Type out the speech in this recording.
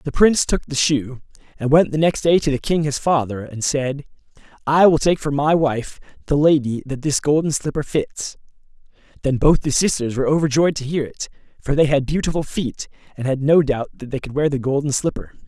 The prince took the shoe, and went the next day to the king his father, and said, I will take for my wife the lady that this golden slipper fits. Then both the sisters were overjoyed to hear it, for they had beautiful feet, and had no doubt that they could wear the golden slipper.